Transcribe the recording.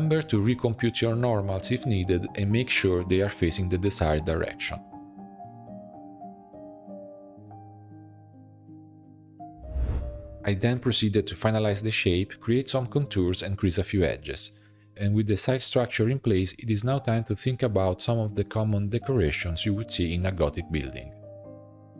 Remember to recompute your normals if needed and make sure they are facing the desired direction. I then proceeded to finalize the shape, create some contours and crease a few edges. And with the side structure in place, it is now time to think about some of the common decorations you would see in a Gothic building.